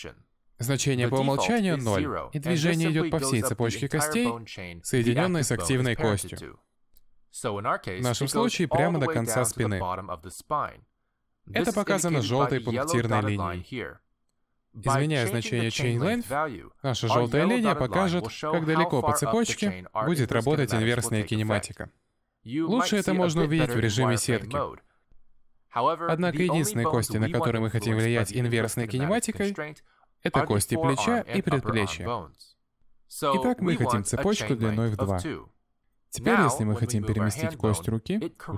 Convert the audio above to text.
Значение по умолчанию 0, и движение идет по всей цепочке костей, соединенной с активной костью. В нашем случае прямо до конца спины. Это показано желтой пунктирной линией. Изменяя значение chain length, наша желтая линия покажет, как далеко по цепочке будет работать инверсная кинематика. Лучше это можно увидеть в режиме сетки. Однако единственные кости, на которые мы хотим влиять инверсной кинематикой, это кости плеча и предплечья. Итак, мы хотим цепочку длиной в 2. Теперь, если мы хотим переместить кость руки